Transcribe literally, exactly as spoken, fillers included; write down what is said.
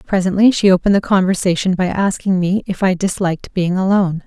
Presently, she opened the conversation by asking me if I disliked being alone.